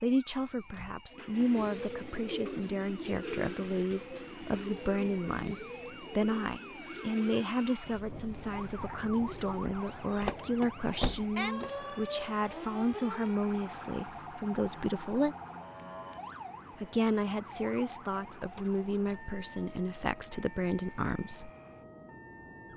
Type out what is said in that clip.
Lady Chelford, perhaps, knew more of the capricious and daring character of the ladies of the Brandon line than I, and may have discovered some signs of the coming storm in the oracular questions which had fallen so harmoniously from those beautiful lips. Again, I had serious thoughts of removing my person and effects to the Brandon Arms.